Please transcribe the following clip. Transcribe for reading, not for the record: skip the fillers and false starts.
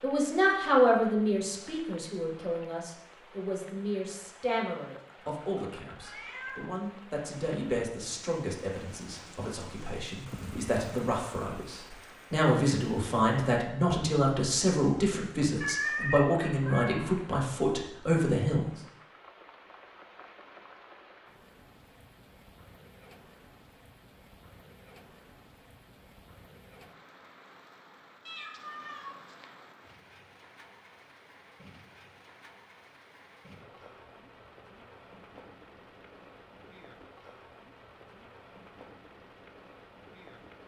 It was not, however, the mere speakers who were killing us. It was the mere stammerer. Of all the camps, the one that today bears the strongest evidences of its occupation is that of the Rough Riders. Now a visitor will find that not until after several different visits, and by walking and riding foot by foot over the hills,